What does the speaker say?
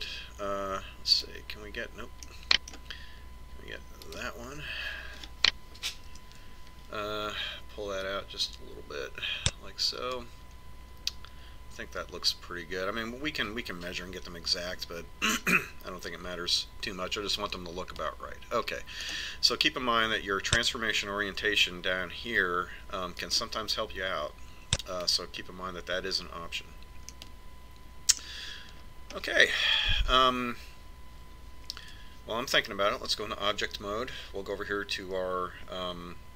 let's see, can we get, nope. Can we get that one? Pull that out just a little bit, like so. I think that looks pretty good. I mean, we can measure and get them exact, but I don't think it matters too much. I just want them to look about right. Okay, so keep in mind that your transformation orientation down here can sometimes help you out. So keep in mind that that is an option. Okay. While I'm thinking about it, let's go into object mode. We'll go over here to our